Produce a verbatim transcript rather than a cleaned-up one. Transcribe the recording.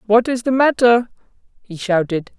"What is the matter?" he shouted.